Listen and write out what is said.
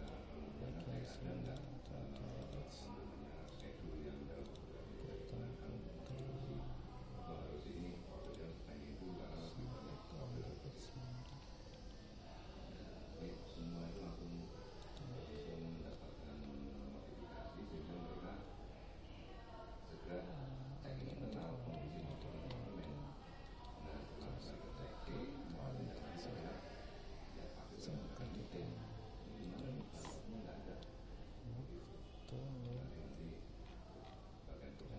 Semua itu langsung mendapatkan notifikasi sehingga mereka segera cek internal kondisi motor apartemen. Nah, setelah terdeteksi jalan saya ya pasti sempat meeting minimal harusnya nggak ada. Nanti bagian